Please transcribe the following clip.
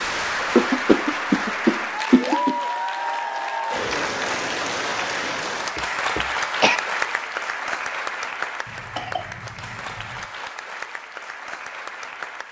(no speech)